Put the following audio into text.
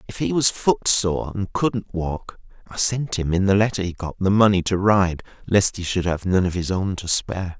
If he was footsore and couldn't walk, I sent him in the letter he got the money to ride, lest he should have none of his own to spare.